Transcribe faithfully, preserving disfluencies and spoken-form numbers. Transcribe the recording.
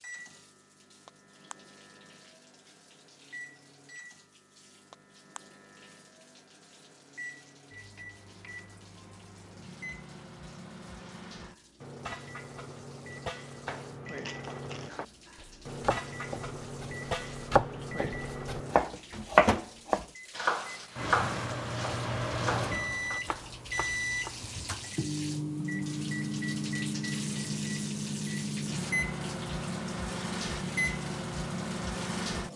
(no speech)